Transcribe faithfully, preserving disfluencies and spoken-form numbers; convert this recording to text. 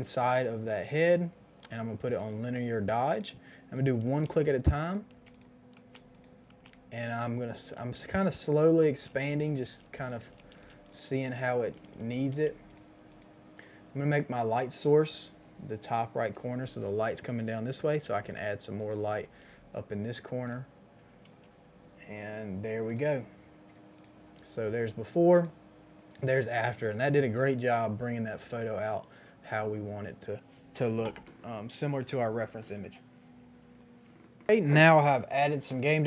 inside of that head, and I'm gonna put it on linear dodge. I'm gonna do one click at a time, and I'm gonna I'm kind of slowly expanding, just kind of seeing how it needs it. I'm gonna make my light source the top right corner, so the light's coming down this way, so I can add some more light up in this corner. And there we go. So there's before, there's after, and that did a great job bringing that photo out how we want it to, to look, um, similar to our reference image. Okay, now I have added some game